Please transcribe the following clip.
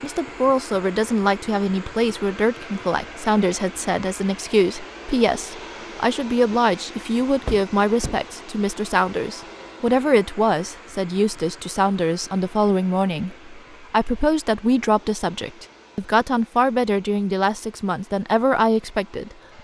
Mr. Borlsover doesn't like to have any place where dirt can collect, Saunders had said as an excuse. P.S. I should be obliged if you would give my respects to Mr. Saunders. Whatever it was, said Eustace to Saunders on the following morning, I propose that we drop the subject. I've got on far better during the last 6 months than ever I expected.